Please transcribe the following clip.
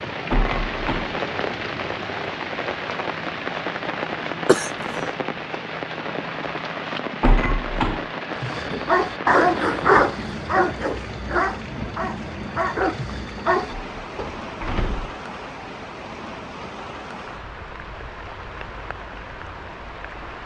(no speech)